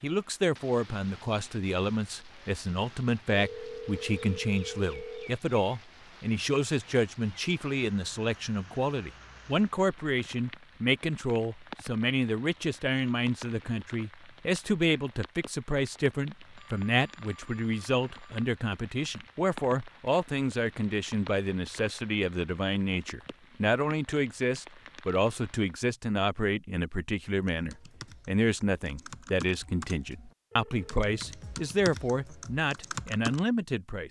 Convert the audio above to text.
He looks therefore upon the cost of the elements as an ultimate fact which he can change little, if at all, and he shows his judgment chiefly in the selection of quality. One corporation may control so many of the richest iron mines of the country as to be able to fix a price different from that which would result under competition. Wherefore, all things are conditioned by the necessity of the divine nature, not only to exist, but also to exist and operate in a particular manner. And there is nothing that is contingent. Monopoly price is therefore not an unlimited price.